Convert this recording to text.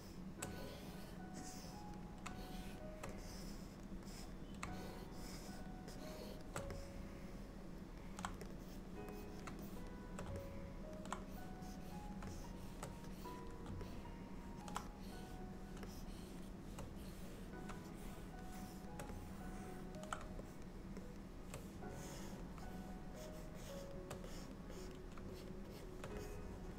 (no speech)